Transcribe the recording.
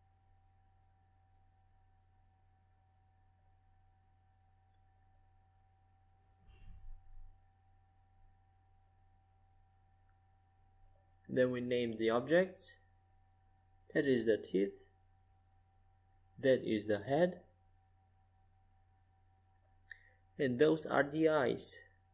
Then we name the objects. That is the teeth. That is the head. And those are the eyes.